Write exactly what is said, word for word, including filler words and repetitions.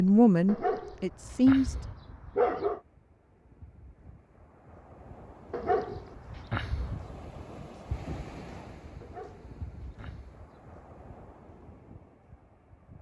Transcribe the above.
Woman, it seems.